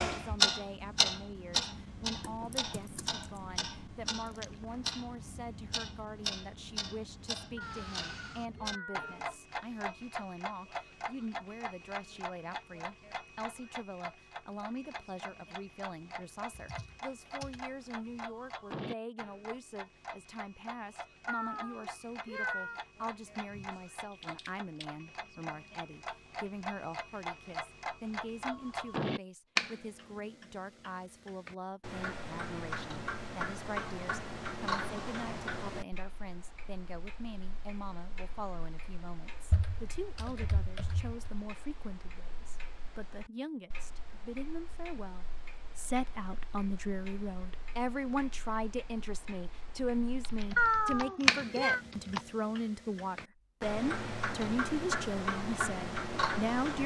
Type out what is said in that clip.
was on the day after New Year's, when all the guests had gone, that Margaret once more said to her guardian that she wished to speak to him, and on business. I heard you tell him off. You didn't wear the dress she laid out for you. Elsie Travilla, allow me the pleasure of refilling your saucer. Those 4 years in New York were vague and elusive as time passed. Mama, you are so beautiful. I'll just marry you myself when I'm a man, remarked Eddie, giving her a hearty kiss, then gazing into her face with his great dark eyes full of love and admiration. That is right, dears. Come and say goodnight to Papa and our friends, then go with Mammy, and Mama will follow in a few moments. The 2 elder brothers chose the more frequented ways, but the youngest, bidding them farewell, set out on the dreary road. Everyone tried to interest me, to amuse me, to make me forget, and to be thrown into the water. Then, turning to his children, he said, "Now, dear